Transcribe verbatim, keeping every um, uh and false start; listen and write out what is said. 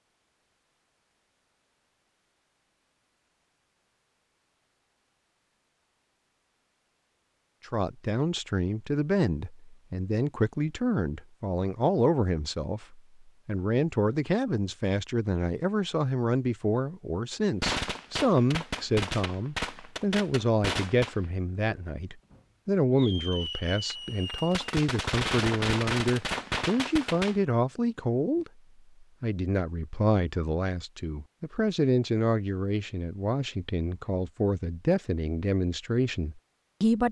Trot downstream to the bend, and then quickly turned, falling all over himself, and ran toward the cabins faster than I ever saw him run before or since. "Some," said Tom, and that was all I could get from him that night. Then a woman drove past and tossed me the comforting reminder, "Don't you find it awfully cold?" I did not reply to the last two. The President's inauguration at Washington called forth a deafening demonstration. But